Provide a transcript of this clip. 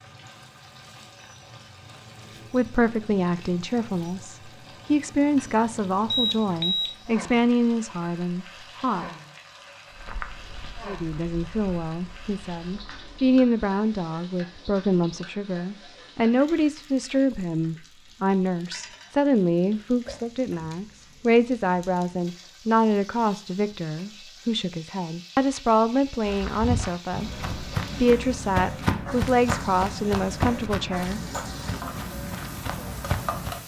With perfectly acted cheerfulness, he experienced gusts of awful joy expanding in his heart and hot. "Baby doesn't feel well," he said, feeding the brown dog with broken lumps of sugar, "and nobody's to disturb him. I'm nurse." Suddenly, Fuchs looked at Max, raised his eyebrows and nodded across to Victor, who shook his head. At a sprawled limply on a sofa, Beatrice sat with legs crossed in the most comfortable chair.